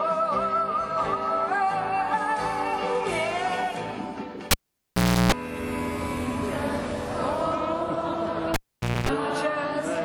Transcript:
(no speech)